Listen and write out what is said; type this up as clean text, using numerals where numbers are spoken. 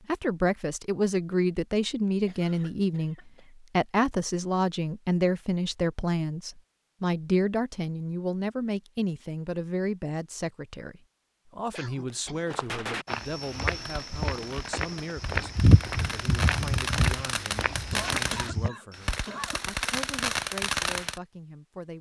After breakfast, it was agreed that they should meet again in the evening at Athos's lodging, and there finish their plans. "My dear D'Artagnan, you will never make anything but a very bad secretary." Often he would swear to her that the devil might have power to work some miracles, but he would find it beyond him to change his love for her. October his Grace Lord Buckingham, for they